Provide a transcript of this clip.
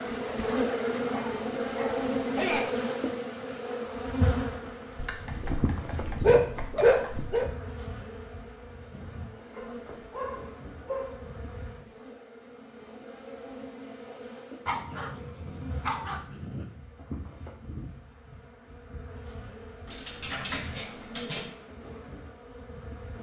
(no speech)